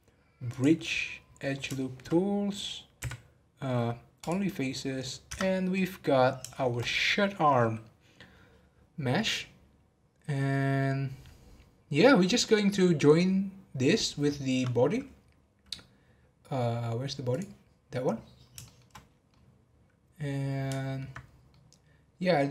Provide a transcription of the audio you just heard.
bridge edge loop tools, only faces, and we've got our shut arm mesh. And yeah, we're just going to join this with the body. Where's the body? That one. And yeah,